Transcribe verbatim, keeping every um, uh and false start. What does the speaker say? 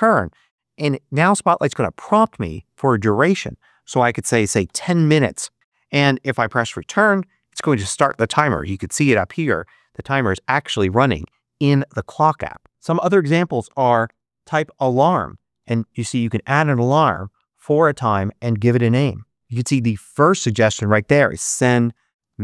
turn. And now Spotlight's going to prompt me for a duration. So I could say, say ten minutes. And if I press return, it's going to start the timer. You could see it up here. The timer is actually running in the clock app. Some other examples are type alarm. And you see you can add an alarm for a time and give it a name. You can see the first suggestion right there is send